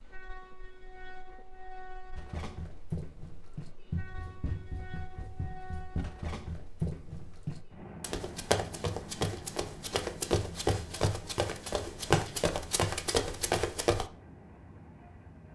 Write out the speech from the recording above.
(no speech)